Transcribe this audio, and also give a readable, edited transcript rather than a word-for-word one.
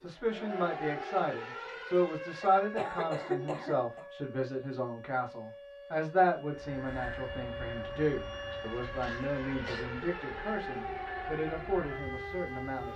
Suspicion might be excited, so it was decided that Conniston himself should visit his own castle, as that would seem a natural thing for him to do. It was by no means a vindictive person, but it afforded him a certain amount of